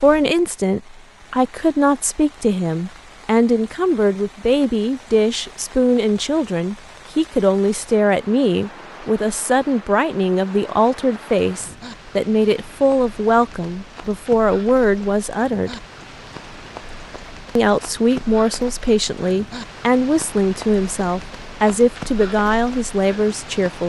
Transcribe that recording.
For an instant, I could not speak to him, and encumbered with baby, dish, spoon, and children, he could only stare at me with a sudden brightening of the altered face that made it full of welcome before a word was uttered. Out sweet morsels patiently, and whistling to himself as if to beguile his labors cheerfully.